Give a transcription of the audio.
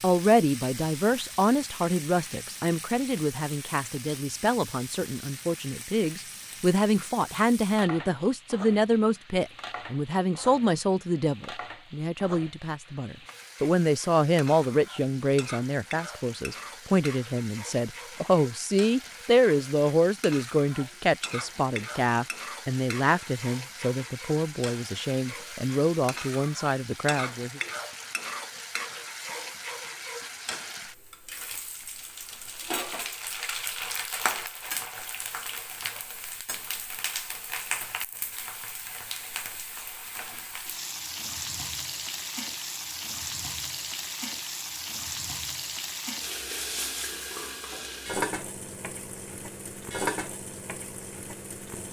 Already, by diverse, honest-hearted rustics, I am credited with having cast a deadly spell upon certain unfortunate pigs, with having fought hand-to-hand with the hosts of the nethermost pit, and with having sold my soul to the devil. May I trouble you to pass the butter? But when they saw him, all the rich young braves on their fast horses pointed at him and said, "Oh, see, there is the horse that is going to catch the spotted calf." And they laughed at him so that the poor boy was ashamed and rode off to one side of the crowd where he...